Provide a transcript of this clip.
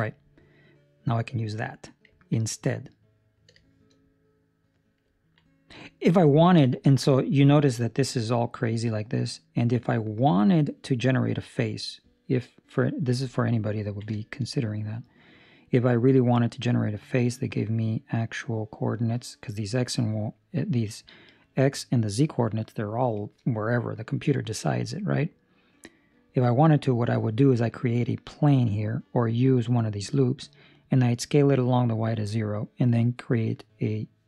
right? Now I can use that instead. If I wanted, and so you notice that this is all crazy like this, and if I wanted to generate a face, this is for anybody that would be considering that, if I really wanted to generate a face that gave me actual coordinates, because these x and the z coordinates, they're all wherever the computer decides it, right? If I wanted to, what I would do is I create a plane here, or use one of these loops, and I'd scale it along the y to 0, and then create a